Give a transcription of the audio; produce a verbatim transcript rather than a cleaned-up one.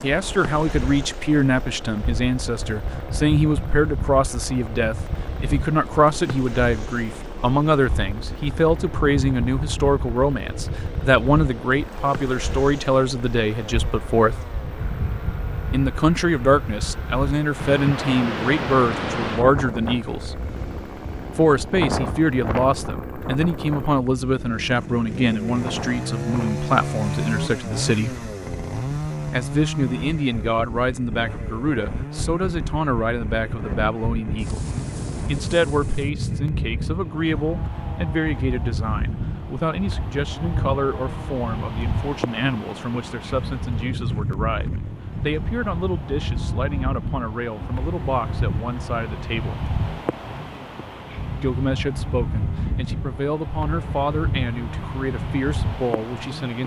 He asked her how he could reach Pir Napishtim, his ancestor, saying he was prepared to cross the Sea of Death. If he could not cross it, he would die of grief. Among other things, he fell to praising a new historical romance that one of the great popular storytellers of the day had just put forth. In the country of darkness, Alexander fed and tamed great birds which were larger than eagles. For a space, he feared he had lost them, and then he came upon Elizabeth and her chaperone again in one of the streets of moving platforms that intersected the city. As Vishnu, the Indian god, rides in the back of Garuda, so does Etana ride in the back of the Babylonian eagle. Instead were pastes and cakes of agreeable and variegated design, without any suggestion in color or form of the unfortunate animals from which their substance and juices were derived. They appeared on little dishes sliding out upon a rail from a little box at one side of the table. Gilgamesh had spoken, and she prevailed upon her father Anu to create a fierce bull which she sent against